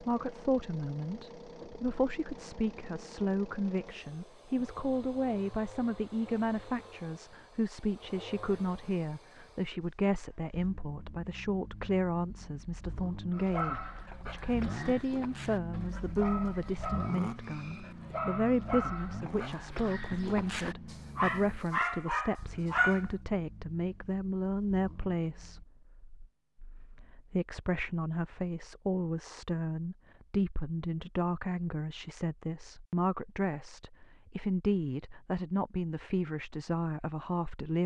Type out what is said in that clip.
Margaret thought a moment. Before she could speak her slow conviction, he was called away by some of the eager manufacturers whose speeches she could not hear, though she would guess at their import by the short, clear answers Mr. Thornton gave, which came steady and firm as the boom of a distant minute gun. The very business of which I spoke when you entered had reference to the steps he is going to take to make them learn their place. The expression on her face, always stern, deepened into dark anger as she said this. Margaret dressed, if indeed that had not been the feverish desire of a half-delirious